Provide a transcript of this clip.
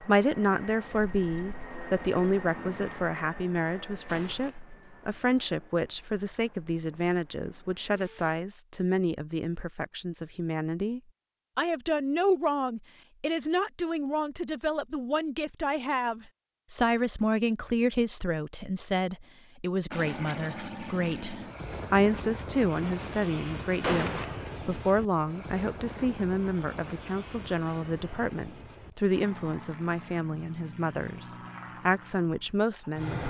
Might it not therefore be that the only requisite for a happy marriage was friendship? A friendship which, for the sake of these advantages, would shut its eyes to many of the imperfections of humanity? I have done no wrong. It is not doing wrong to develop the one gift I have. Cyrus Morgan cleared his throat and said, "It was great, Mother, great." I insist, too, on his studying a great deal. Before long, I hope to see him a member of the Council General of the Department, through the influence of my family and his mother's, acts on which most men would